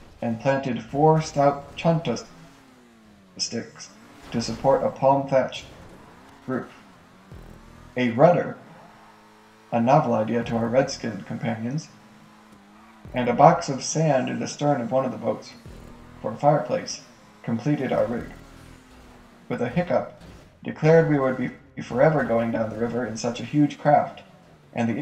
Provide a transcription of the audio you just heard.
and planted 4 stout chunta sticks to support a palm-thatched roof. A rudder, a novel idea to our red-skinned companions, and a box of sand in the stern of one of the boats for a fireplace completed our rig. With a hiccup, declared we would be forever going down the river in such a huge craft, and the